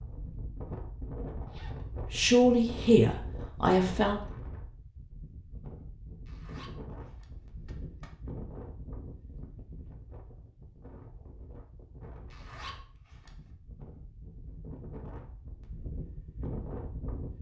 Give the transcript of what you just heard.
Surely here I have found...